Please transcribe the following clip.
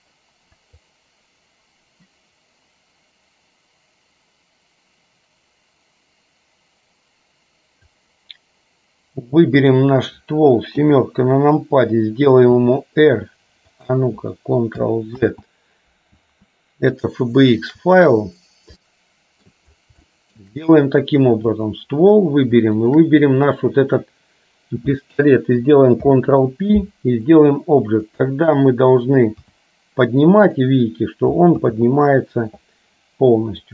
Выберем наш ствол семерка на нампаде, сделаем ему R. А ну-ка, Ctrl-Z. Это FBX файл. Сделаем таким образом. Ствол выберем и выберем наш вот этот пистолет. И сделаем Ctrl-P и сделаем Object. Тогда мы должны поднимать, и видите, что он поднимается полностью.